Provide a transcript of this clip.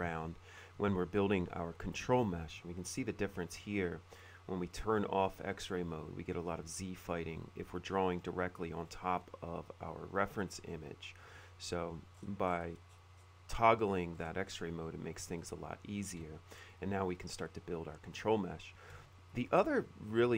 around when we're building our control mesh. We can see the difference here. When we turn off X-ray mode, we get a lot of Z fighting if we're drawing directly on top of our reference image. So by toggling that X-ray mode, it makes things a lot easier. And now we can start to build our control mesh. The other really